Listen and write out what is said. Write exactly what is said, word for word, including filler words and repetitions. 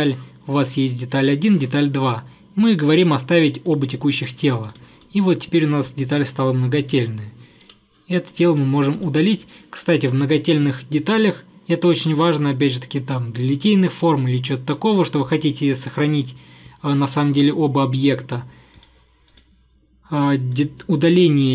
У вас есть деталь один, деталь два. Мы говорим оставить оба текущих тела. И вот теперь у нас деталь стала многотельная. Это тело мы можем удалить. Кстати, в многотельных деталях это очень важно, опять же таки, там для литейных форм или что-то такого, что вы хотите сохранить на самом деле оба объекта. Удаление